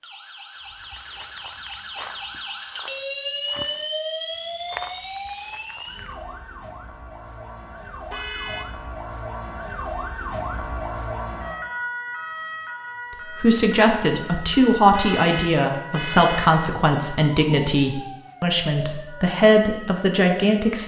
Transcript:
who suggested a too haughty idea of self-consequence and dignity. Punishment, the head of the gigantic